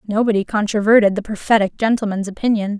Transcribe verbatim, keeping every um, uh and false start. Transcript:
Nobody controverted the prophetic gentleman's opinion.